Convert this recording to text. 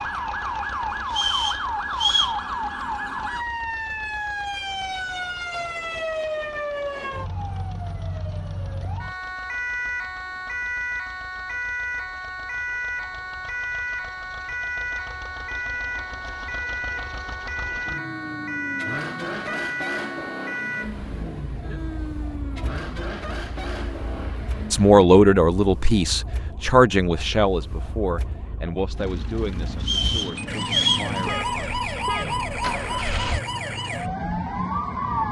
It's more loaded our little piece, charging with shell as before, and whilst I was doing this, I'm sure